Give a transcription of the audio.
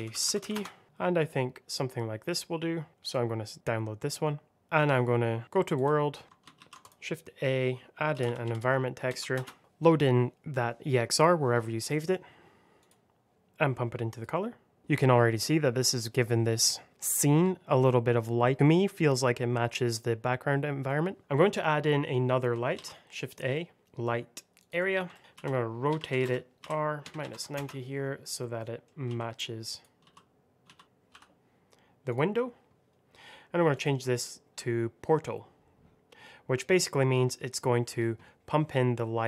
city, and I think something like this will do. So I'm going to download this one, and I'm going to go to world, Shift A, add in an environment texture, load in that EXR wherever you saved it, and pump it into the color. You can already see that this has given this scene a little bit of light. To me, feels like it matches the background environment. I'm going to add in another light, Shift A, light area. I'm going to rotate it R -90 here so that it matches the window. And I'm going to change this to portal, which basically means it's going to pump in the light